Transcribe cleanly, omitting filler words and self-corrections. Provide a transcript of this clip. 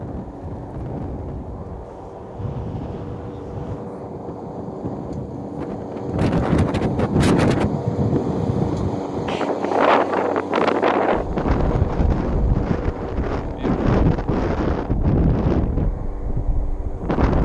(no speech)